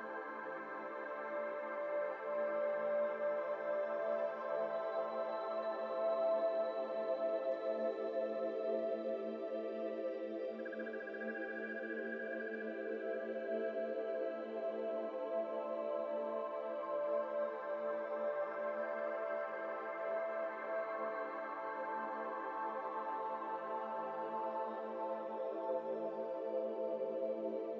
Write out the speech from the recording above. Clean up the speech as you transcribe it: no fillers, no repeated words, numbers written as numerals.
(no speech)